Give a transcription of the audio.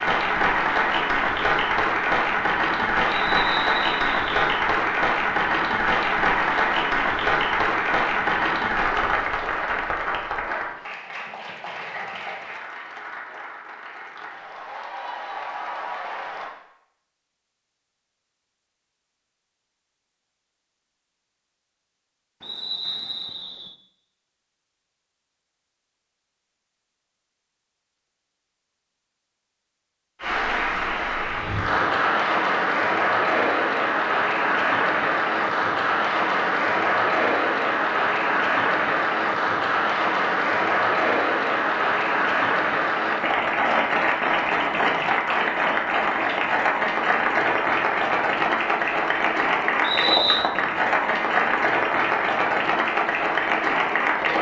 (no speech)